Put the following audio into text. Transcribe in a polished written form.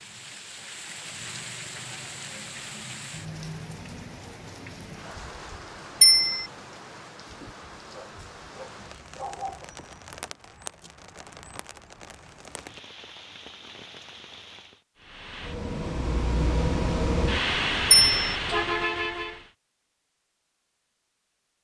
(no speech)